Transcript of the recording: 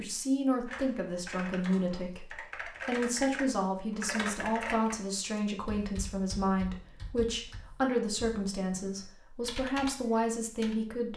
see nor think of this drunken lunatic. And with such resolve he dismissed all thoughts of his strange acquaintance from his mind, which, under the circumstances, was perhaps the wisest thing he could